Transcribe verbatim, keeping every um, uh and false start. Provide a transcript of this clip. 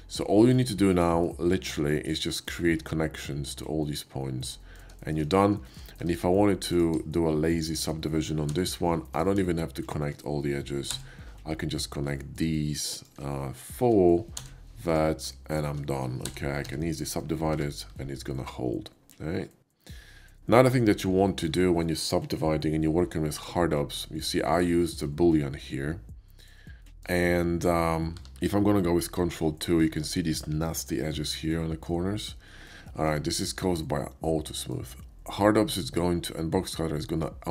So all you need to do now, literally, is just create connections to all these points, and you're done. And if I wanted to do a lazy subdivision on this one, I don't even have to connect all the edges. I can just connect these uh, four verts and I'm done. Okay, I can easily subdivide it and it's gonna hold. All right. Another thing that you want to do when you're subdividing and you're working with hard ups, you see I used a boolean here. And um, if I'm gonna go with control two, you can see these nasty edges here on the corners. All right, this is caused by auto smooth. Hard ups is going to, and box cutter is gonna